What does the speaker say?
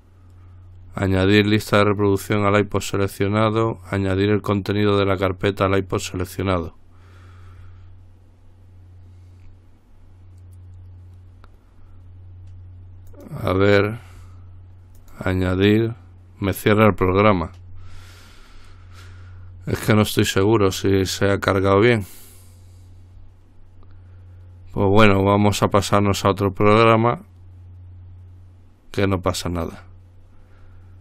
Añadir lista de reproducción al iPod seleccionado. Añadir el contenido de la carpeta al iPod seleccionado. A ver, añadir, me cierra el programa. Es que no estoy seguro si se ha cargado bien. Pues bueno, vamos a pasarnos a otro programa, que no pasa nada.